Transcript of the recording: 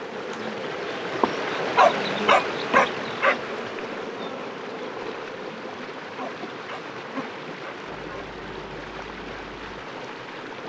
(no speech)